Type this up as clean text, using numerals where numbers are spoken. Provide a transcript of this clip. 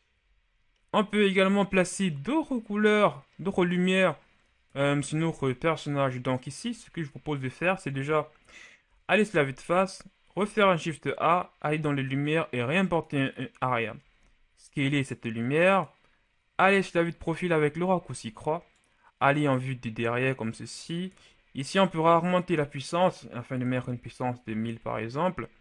On peut également placer d'autres couleurs, d'autres lumières sur notre personnage. Donc ici, ce que je vous propose de faire, c'est déjà aller sur la vue de face, refaire un Shift A, aller dans les lumières et réimporter un area. Scaler cette lumière, aller sur la vue de profil avec le raccourci croix, aller en vue de derrière comme ceci. Ici, on pourra augmenter la puissance afin de mettre une puissance de 1000 par exemple.